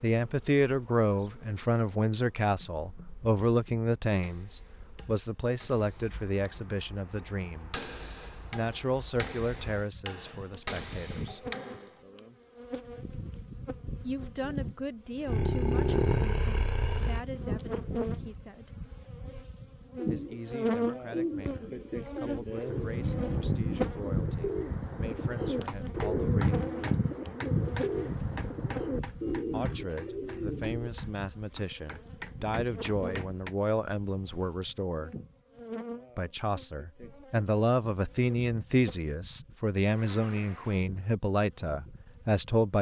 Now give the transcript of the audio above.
The amphitheater grove in front of Windsor Castle, overlooking the Thames, was the place selected for the exhibition of the Dream. Natural circular terraces for the spectators. You've done a good deal too much of something. That is evident, he said. His easy, democratic manner, coupled with the grace and prestige of royalty, made friends for him all over England. Oughtred, the famous mathematician, died of joy when the royal emblems were restored by Chaucer, and the love of Athenian Theseus for the Amazonian queen Hippolyta, as told by